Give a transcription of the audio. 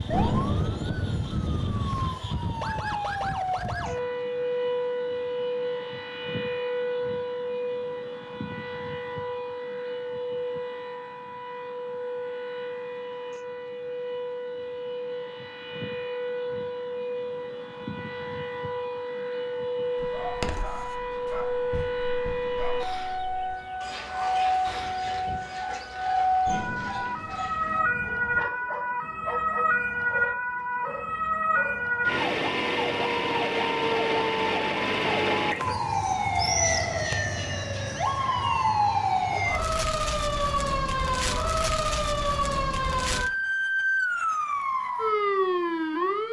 (no speech)